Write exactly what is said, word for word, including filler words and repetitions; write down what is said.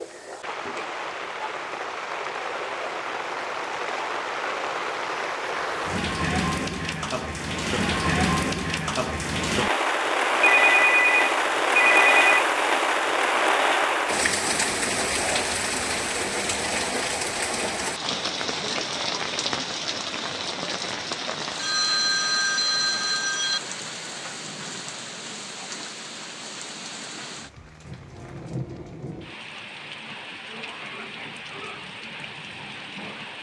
(no speech)